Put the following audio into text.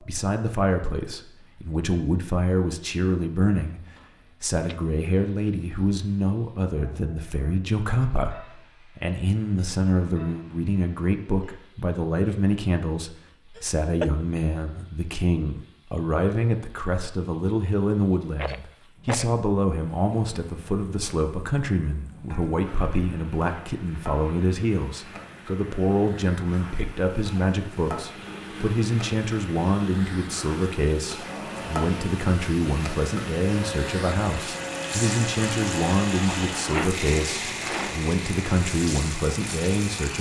Beside the fireplace, in which a wood fire was cheerily burning, sat a gray-haired lady who was no other than the fairy Jocapa, and in the center of the room, reading a great book by the light of many candles, sat a young man, the king. Arriving at the crest of a little hill in the woodland, he saw below him, almost at the foot of the slope, a countryman with a white puppy and a black kitten following at his heels. So the poor old gentleman picked up his magic books, put his enchanter's wand into its silver case, and went to the country one pleasant day in search of a house. Put his enchanter's wand into its silver case, and went to the country one pleasant day in search of